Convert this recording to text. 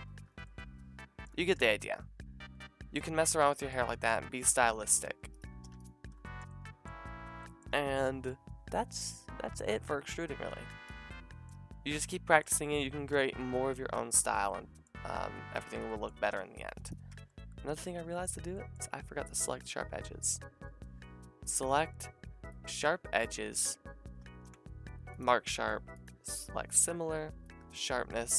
You get the idea. You can mess around with your hair like that and be stylistic. And that's it for extruding, really. You just keep practicing it, you can create more of your own style, and everything will look better in the end. Another thing I realized to do is I forgot to select sharp edges. Select sharp edges, mark sharp, select similar, sharpness,